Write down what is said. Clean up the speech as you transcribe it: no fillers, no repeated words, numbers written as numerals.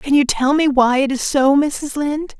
Can you tell me why it is so, Mrs. Lynde?